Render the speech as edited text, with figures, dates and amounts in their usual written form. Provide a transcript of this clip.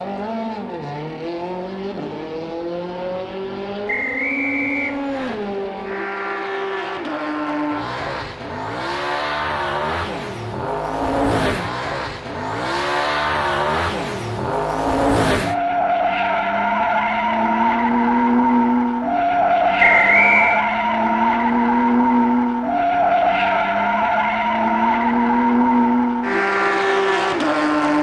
(no speech)